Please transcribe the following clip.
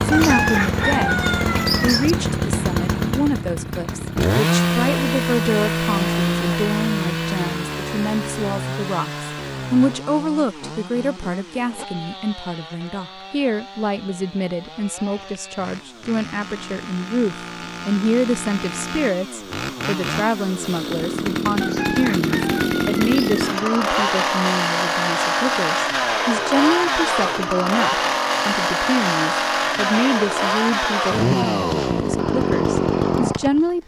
Soon after midday, we reached the summit of one of those cliffs, which, bright with the verdure of palm trees adorned like gems the tremendous walls of the rocks, and which overlooked the greater part of Gascony and part of Languedoc. Here, light was admitted and smoke discharged through an aperture in the roof, and here the scent of spirits, for the traveling smugglers who haunted the Pyrenees had made this rude people familiar with the use of liquors, was generally perceptible enough,